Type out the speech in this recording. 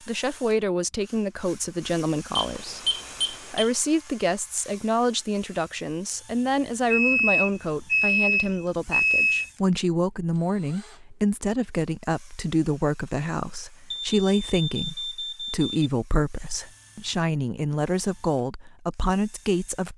The chef-waiter was taking the coats of the gentlemen callers. I received the guests, acknowledged the introductions, and then, as I removed my own coat, I handed him the little package. When she woke in the morning, instead of getting up to do the work of the house, she lay thinking, to evil purpose, shining in letters of gold upon its gates of